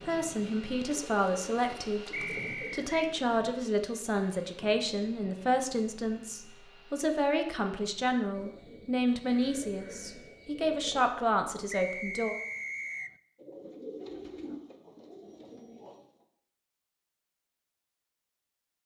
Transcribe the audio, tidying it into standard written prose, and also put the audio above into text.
person whom Peter's father selected to take charge of his little son's education in the first instance was a very accomplished general named Menesius. He gave a sharp glance at his open door.